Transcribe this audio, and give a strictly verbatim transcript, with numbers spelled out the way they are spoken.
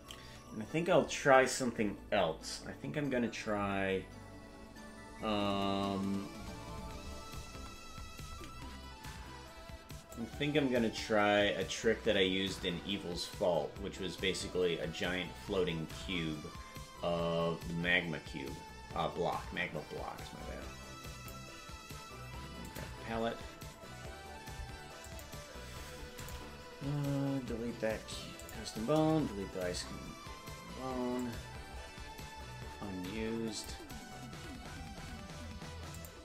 And I think I'll try something else. I think I'm gonna try... Um... I think I'm gonna try a trick that I used in Evil's Fault, which was basically a giant floating cube of the magma cube. Uh, block. Magma blocks, my bad. Grab palette. Uh, delete that custom bone, delete the ice bone. Unused.